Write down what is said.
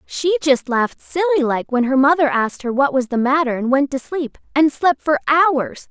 She just laughed silly-like when her mother asked her what was the matter and went to sleep, and slept for hours.